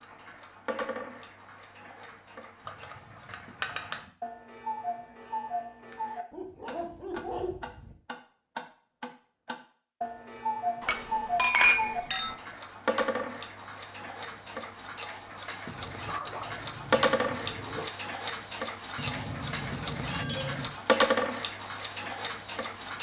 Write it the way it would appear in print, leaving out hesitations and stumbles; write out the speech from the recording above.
(no speech)